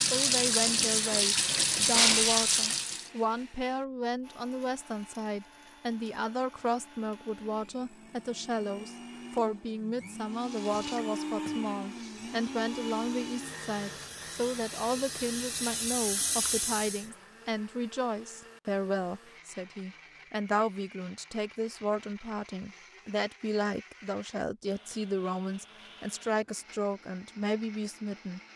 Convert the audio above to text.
So they went their way down the water. One pair went on the western side, and the other crossed Mirkwood Water at the shallows, for being midsummer the water was but small, and went along the east side, so that all the kindred might know of the tidings, and rejoice. Farewell, said he, and thou, Wiglund, take this word in parting, that belike thou shalt yet see the Romans, and strike a stroke, and maybe be smitten.